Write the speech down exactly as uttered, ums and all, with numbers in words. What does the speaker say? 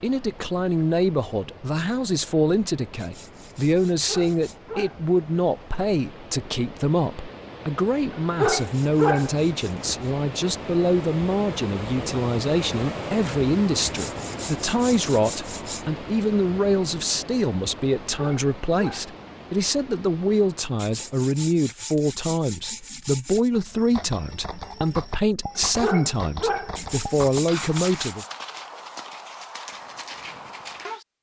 In a declining neighbourhood, the houses fall into decay, the owners seeing that it would not pay to keep them up. A great mass of no-rent agents lie just below the margin of utilisation in every industry. The ties rot, and even the rails of steel must be at times replaced. It is said that the wheel tyres are renewed four times, the boiler three times, and the paint seven times before a locomotive